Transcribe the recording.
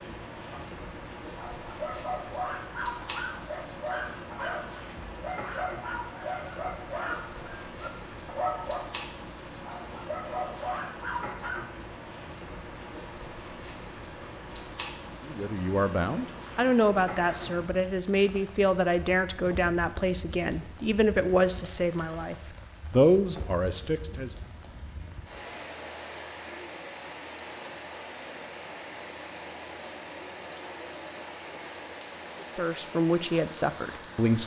You are bound? I don't know about that, sir, but it has made me feel that I daren't go down that place again, even if it was to save my life. Those are as fixed as... thirst from which he had suffered.